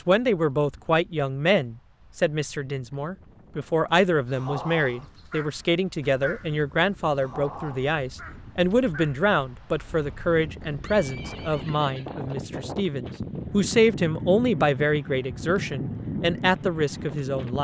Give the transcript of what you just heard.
"When they were both quite young men," said Mr. Dinsmore, "before either of them was married. They were skating together, and your grandfather broke through the ice, and would have been drowned but for the courage and presence of mind of Mr. Stevens, who saved him only by very great exertion, and at the risk of his own life.